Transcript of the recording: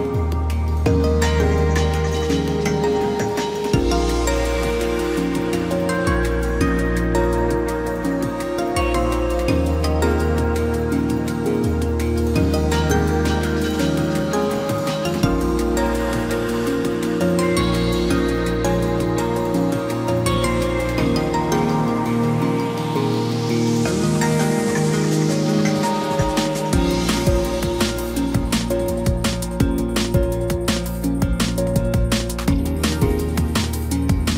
(no speech)